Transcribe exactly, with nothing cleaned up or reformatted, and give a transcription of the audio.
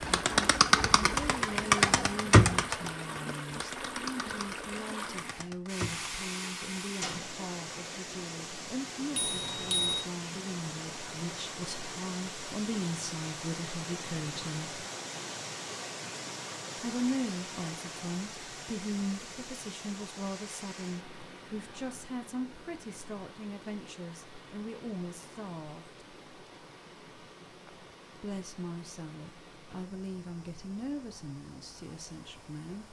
Was hung on the inside with a heavy curtain. "I don't know," answered Tom, to whom the proposition was rather sudden. "We've just had some pretty startling adventures, and we're almost starved." "Bless my soul, I believe I'm getting nervous," announced the eccentric man.